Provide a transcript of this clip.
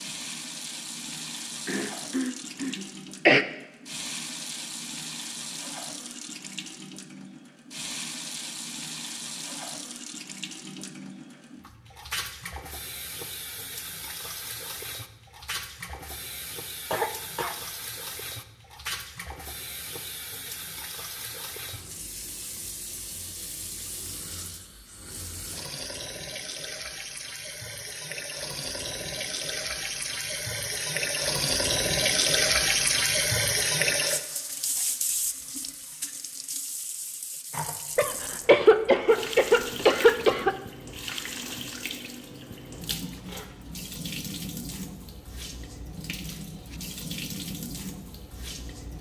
(no speech)